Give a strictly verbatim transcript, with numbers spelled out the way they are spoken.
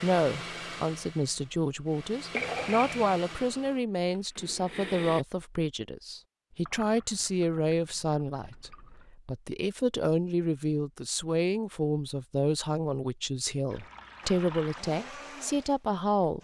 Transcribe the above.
"No," answered Mister George Waters, "not while a prisoner remains to suffer the wrath of prejudice." He tried to see a ray of sunlight, but the effort only revealed the swaying forms of those hung on Witches' Hill. Terrible Attack set up a howl